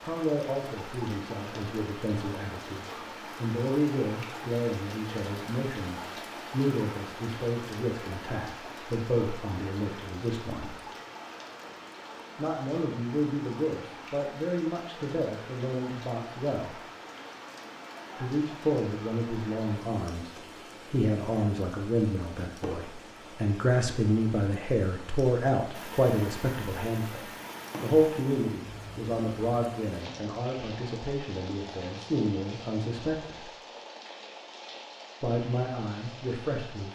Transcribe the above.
Conway also viewed himself as your defensive attitude. In Bowie Hill, Larry and each other's motion, neither of us disposed the risk of attack, but both on the alert to resist one. Not one of you will be the worse, but very much the better for learning to box well. He reached forward one of his long arms. He had arms like a windmill, that boy, and grasping me by the hair, tore out quite a respectable handful. The whole community was on the broad grin, and our participation in the affair seemingly unsuspected. But my eye refreshed me